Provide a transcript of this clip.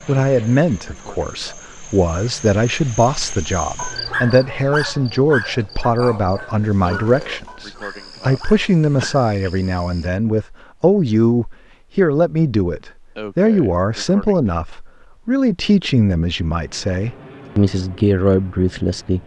What I had meant, of course, was that I should boss the job, and that Harris and George should potter about under my directions. I pushing them aside every now and then with, "Oh, you, here, let me do it." There you are, simple enough. Really teaching them, as you might say. Mrs. Gilroy breathlessly.